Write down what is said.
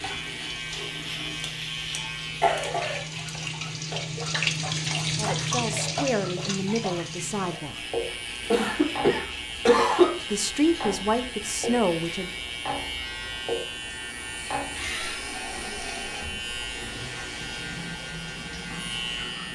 But it fell squarely in the middle of the sidewalk. The street was white with snow which had...